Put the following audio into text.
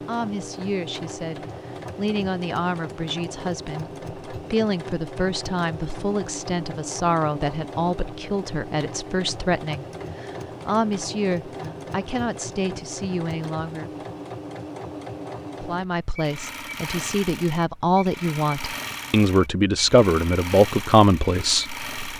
"Ah, monsieur," she said, leaning on the arm of Brigitte's husband, feeling for the first time the full extent of a sorrow that had all but killed her at its first threatening. "Ah, monsieur, I cannot stay to see you any longer. Fly my place, and to see that you have all that you want." Things were to be discovered amid a bulk of commonplace.